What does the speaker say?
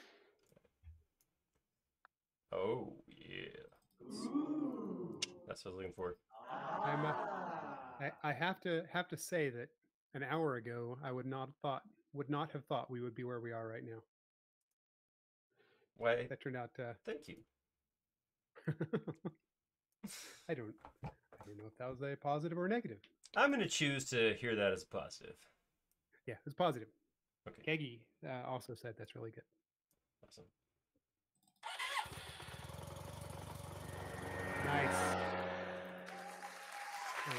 Oh, yeah. That's what I was looking for. I have to say that an hour ago I would not have thought we would be where we are right now. Why? That turned out. Thank you. I don't know if that was a positive or a negative. I'm going to choose to hear that as a positive. Yeah, it's positive. Okay. Keggy also said that's really good. Awesome. Nice.